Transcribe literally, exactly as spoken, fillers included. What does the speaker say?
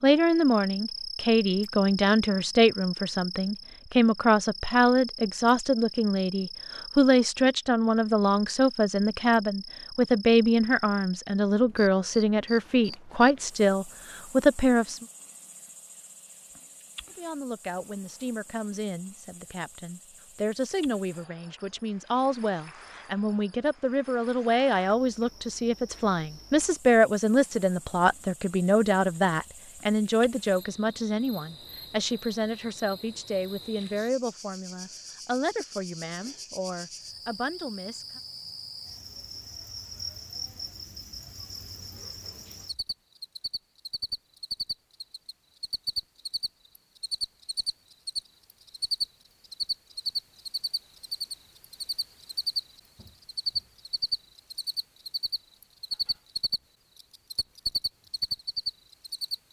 Later in the morning, Katy, going down to her stateroom for something, came across a pallid, exhausted-looking lady who lay stretched on one of the long sofas in the cabin, with a baby in her arms and a little girl sitting at her feet, quite still, with a pair of... Sm- "Be on the lookout when the steamer comes in," said the captain. "There's a signal we've arranged, which means all's well, and when we get up the river a little way, I always look to see if it's flying." Missus Barrett was enlisted in the plot, there could be no doubt of that, and enjoyed the joke as much as anyone, as she presented herself each day with the invariable formula, "A letter for you, ma'am," or "A bundle, miss."